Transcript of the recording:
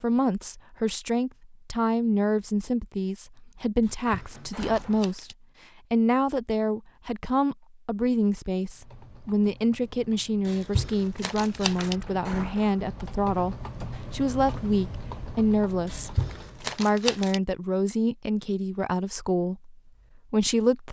For months her strength, time, nerves, and sympathies had been taxed to the utmost, and now that there had come a breathing space, when the intricate machinery of her scheme could run for a moment without her hand at the throttle, she was left weak and nerveless. Margaret learned that Rosie and Katy were out of school. When she looked